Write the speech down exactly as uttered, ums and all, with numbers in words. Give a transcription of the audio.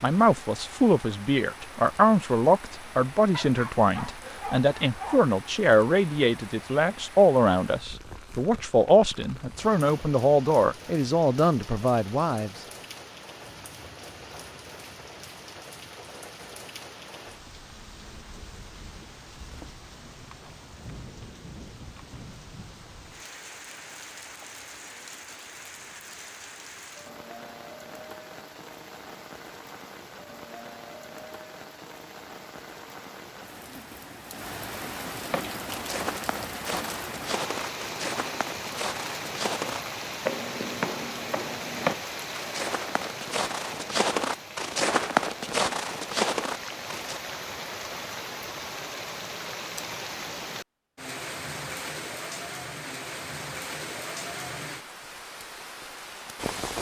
My mouth was full of his beard, our arms were locked, our bodies intertwined, and that infernal chair radiated its legs all around us. The watchful Austin had thrown open the hall door. It is all done to provide wives.